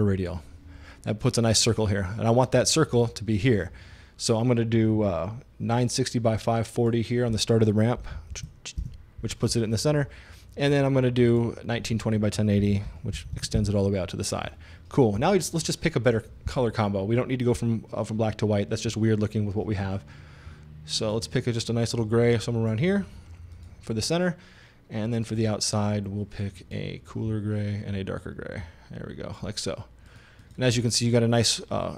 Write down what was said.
radial. That puts a nice circle here, and I want that circle to be here. So I'm going to do 960 by 540 here on the start of the ramp, which puts it in the center. And then I'm going to do 1920 by 1080, which extends it all the way out to the side. Cool. Now let's just pick a better color combo. We don't need to go from black to white. That's just weird looking with what we have. So let's pick just a nice little gray somewhere around here for the center. And then for the outside, we'll pick a cooler gray and a darker gray. There we go, like so. And as you can see, you got a nice